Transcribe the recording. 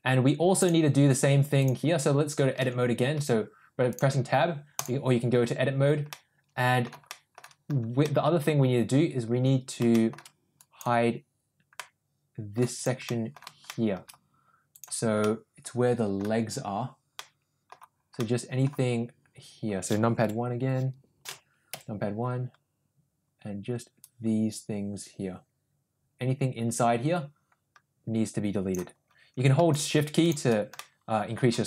And we also need to do the same thing here. So let's go to edit mode again. So by pressing tab, or you can go to edit mode. And the other thing we need to do is we need to hide this section here. So it's where the legs are. So just anything here. So numpad 1 again, numpad 1, and just these things here. Anything inside here needs to be deleted. You can hold Shift key to increase your